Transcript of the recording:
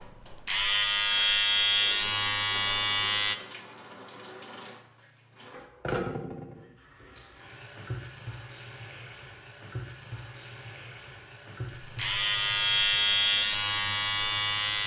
(no speech)